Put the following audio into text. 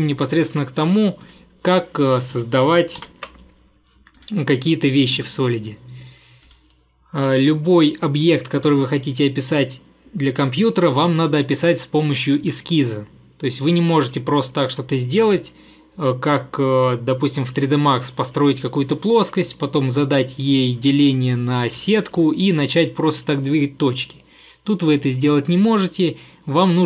непосредственно к тому, как создавать какие-то вещи в Solid. Любой объект, который вы хотите описать для компьютера, вам надо описать с помощью эскиза. То есть вы не можете просто так что-то сделать, как, допустим, в 3D Max построить какую-то плоскость, потом задать ей деление на сетку и начать просто так двигать точки. Тут вы это сделать не можете, вам нужно